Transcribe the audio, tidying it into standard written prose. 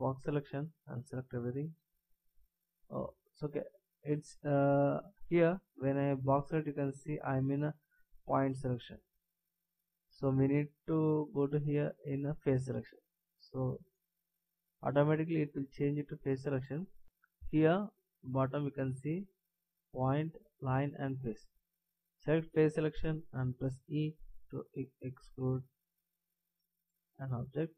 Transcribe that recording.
box selection and select everything. Oh, it's okay. It's here when I box select, you can see I'm in a point selection, so we need to go to here in a face selection. So automatically it will change it to face selection. Here bottom you can see point, line and face. Select face selection and press E to exclude an object.